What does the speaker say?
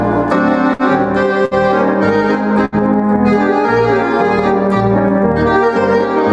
(no speech)